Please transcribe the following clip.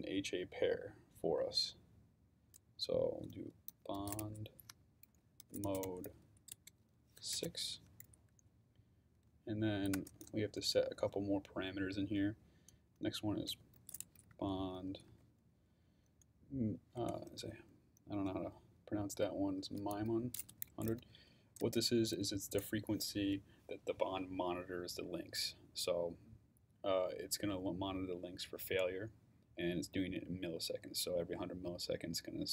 HA pair for us. So we'll do bond mode 6. And then we have to set a couple more parameters in here. Next one is bond, I don't know how to pronounce that one. It's Mimon 100. What this is it's the frequency that the bond monitors the links. So it's going to monitor the links for failure, and it's doing it in milliseconds. So every 100 milliseconds, it's going to